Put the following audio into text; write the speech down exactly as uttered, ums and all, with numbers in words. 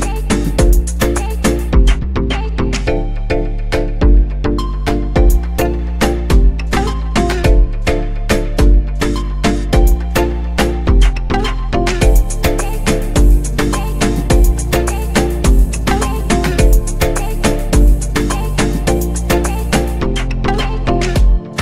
(no speech)